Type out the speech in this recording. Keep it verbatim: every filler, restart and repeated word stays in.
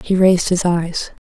He raised his eyes.